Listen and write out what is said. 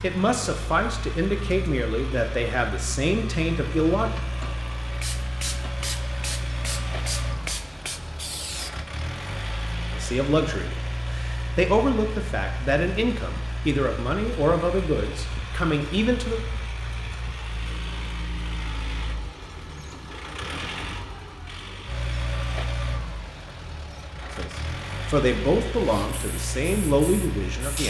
It must suffice to indicate merely that they have the same taint of illogic. Of luxury. They overlook the fact that an income, either of money or of other goods, coming even to the for they both belong to the same lowly division of the